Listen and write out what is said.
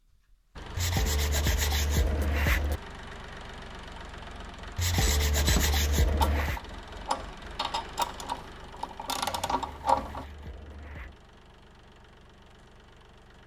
(no speech)